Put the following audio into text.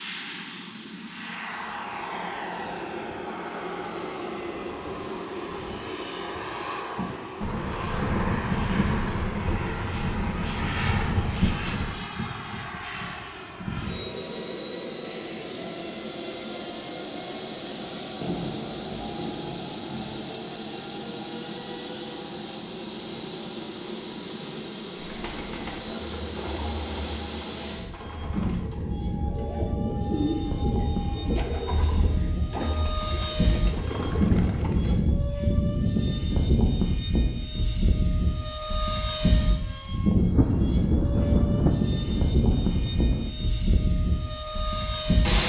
(no speech)